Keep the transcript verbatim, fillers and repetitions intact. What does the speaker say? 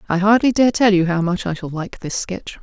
I hardly dare tell you how much I shall like this sketch.